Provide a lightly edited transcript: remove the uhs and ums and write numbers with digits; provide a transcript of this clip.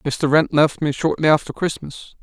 Mr. Wren left me shortly after Christmas.